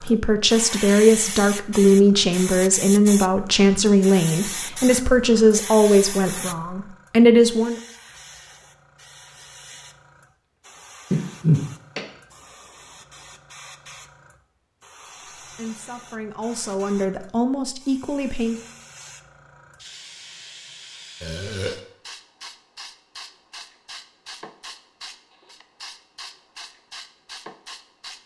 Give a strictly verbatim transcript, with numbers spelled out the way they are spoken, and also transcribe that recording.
He purchased various dark, gloomy chambers in and about Chancery Lane, and his purchases always went wrong. And it is one... and suffering also under the almost equally painful...